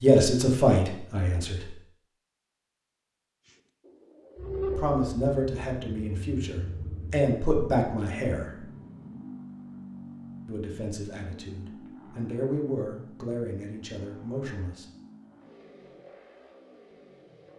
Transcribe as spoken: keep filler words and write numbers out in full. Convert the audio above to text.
Yes, it's a fight, I answered. Promise never to hector me in future, and put back my hair. To a defensive attitude, and there we were, glaring at each other, motionless.